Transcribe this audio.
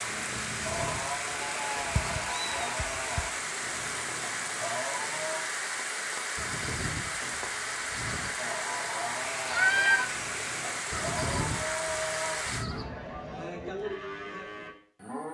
(no speech)